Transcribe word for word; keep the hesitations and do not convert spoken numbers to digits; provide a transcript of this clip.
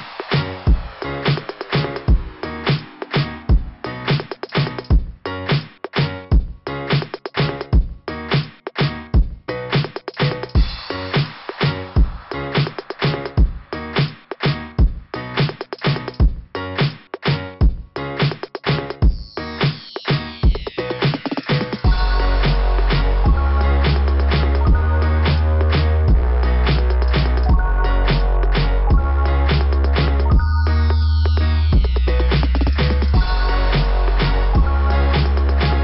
(no speech)